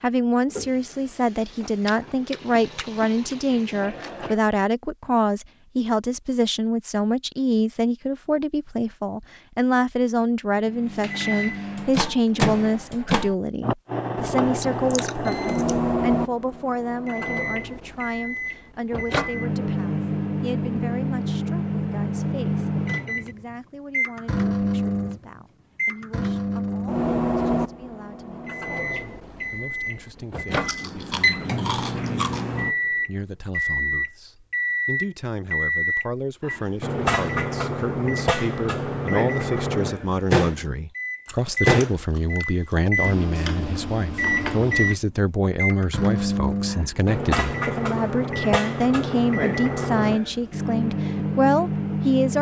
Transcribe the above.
having once seriously said that he did not think it right to run into danger without adequate cause, he held his position with so much ease that he could afford to be playful and laugh at his own dread of infection, his changeableness and credulity. The semicircle was perfect, and full before them like an arch of triumph under which they were to pass. He had been very much struck with Guy's face. It was exactly what he wanted for a picture of his bow, and he wished of all things just to be allowed to make a sketch. The most interesting fish will be found underneath the table, near the telephone booths. In due time, however, the parlors were furnished with carpets, curtains, paper, and all the fixtures of modern luxury. Across the table from you will be a Grand Army man and his wife, going to visit their boy Elmer's wife's folks in Schenectady. With elaborate care, then came a deep sigh, and she exclaimed, "Well, he is